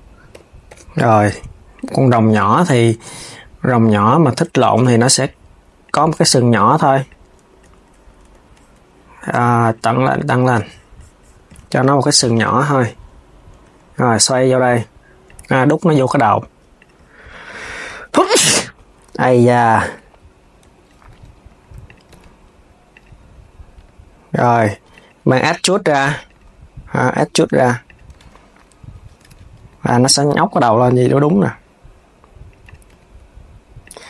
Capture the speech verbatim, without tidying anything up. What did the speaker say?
Rồi, con rồng nhỏ thì rồng nhỏ mà thích lộn thì nó sẽ có một cái sừng nhỏ thôi. À, tăng lên, tăng lên. Cho nó một cái sừng nhỏ thôi. Rồi, xoay vô đây. À, đút nó vô cái đầu. Ây da. Rồi, mang ép chút ra. À, ép chút ra. Và nó sẽ nhóc cái đầu lên gì đó đúng nè.